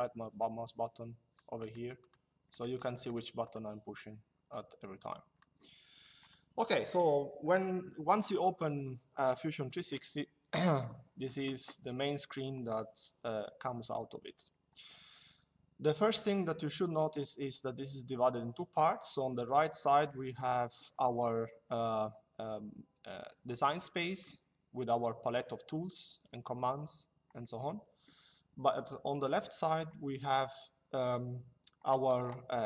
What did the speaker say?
right mouse button over here, so you can see which button I'm pushing at every time. Okay, so once you open Fusion 360, this is the main screen that comes out of it. The first thing that you should notice is that this is divided in two parts. So on the right side we have our design space with our palette of tools and commands and so on. But on the left side we have our